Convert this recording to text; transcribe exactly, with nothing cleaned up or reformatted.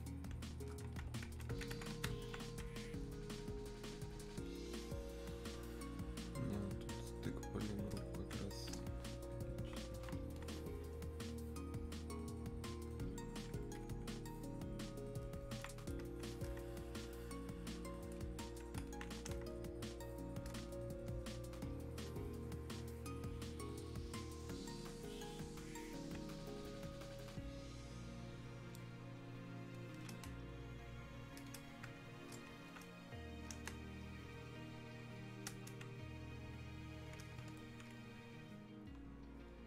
(no speech)